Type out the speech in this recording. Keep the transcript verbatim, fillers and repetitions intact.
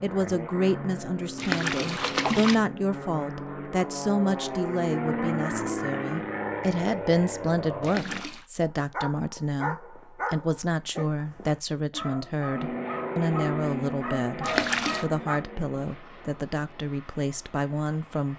It was a great misunderstanding, though not your fault, that so much delay would be necessary." "It had been splendid work," said Doctor Martineau, and was not sure that Sir Richmond heard. On a narrow little bed, with a hard pillow that the doctor replaced by one from